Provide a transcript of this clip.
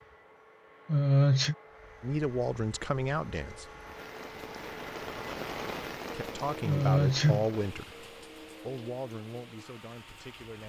Nita Waldron's coming out dance. Kept talking about it all winter. Old Waldron won't be so darn particular now.